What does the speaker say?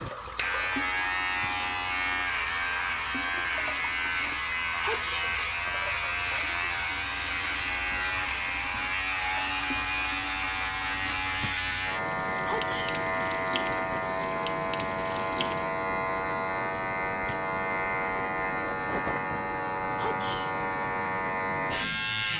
Hutch.